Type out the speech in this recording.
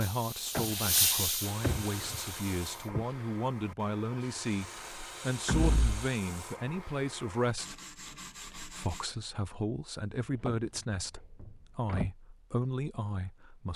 My heart stole back across wide wastes of years to one who wandered by a lonely sea and sought in vain for any place of rest. Foxes have holes and every bird its nest. I, only I,